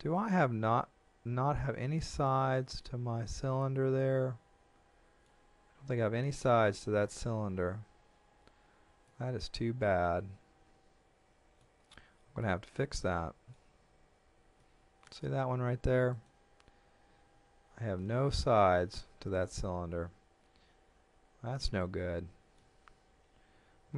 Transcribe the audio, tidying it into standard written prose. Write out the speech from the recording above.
Do I have not have any sides to my cylinder there? I don't think I have any sides to that cylinder. That is too bad. I'm going to have to fix that. See that one right there? I have no sides to that cylinder. That's no good.